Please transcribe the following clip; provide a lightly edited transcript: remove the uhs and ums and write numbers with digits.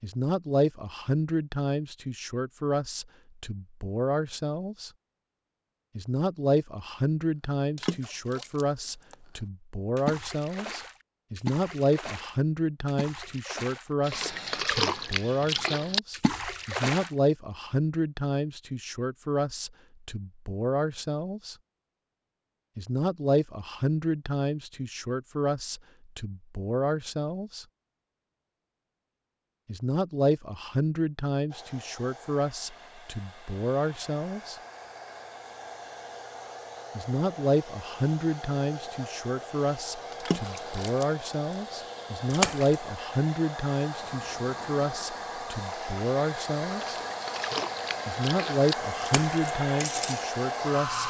Is not life 100 times too short for us to bore ourselves? Is not life 100 times too short for us to bore ourselves? Is not life 100 times too short for us to bore ourselves? Is not life 100 times too short for us to bore ourselves? Is not life 100 times too short for us to bore ourselves? Is not life 100 times too short for us to bore ourselves? Is not life 100 times too short for us to bore ourselves? Is not life 100 times too short for us to bore ourselves? Is not life 100 times too short for us